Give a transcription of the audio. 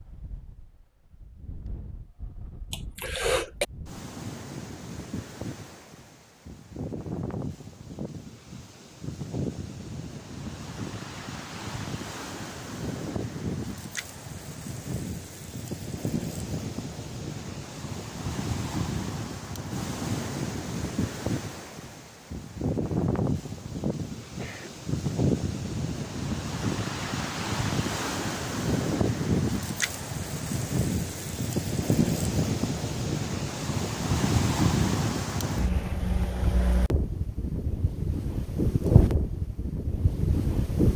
(no speech)